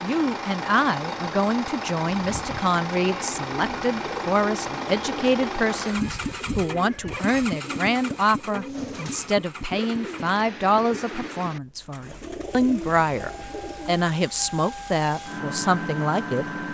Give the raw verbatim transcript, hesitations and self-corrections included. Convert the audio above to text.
You and I are going to join Mister Conried's selected chorus of educated persons who want to earn their grand opera instead of paying five dollars a performance for it. Briar, and I have smoked that or something like it